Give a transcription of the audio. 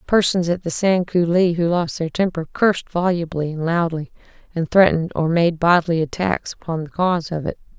Persons at the San Ku Li who lost their temper cursed volubly and loudly, and threatened or made bodily attacks upon the cause of it.